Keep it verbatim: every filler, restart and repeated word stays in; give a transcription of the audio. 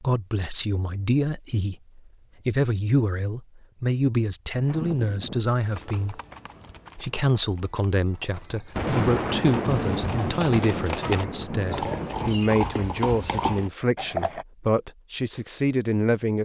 God bless you, my dear E. If ever you are ill, may you be as tenderly nursed as I have been." She cancelled the condemned chapter and wrote two others, entirely different, in its stead. Being made to endure such an infliction, but she succeeded in levying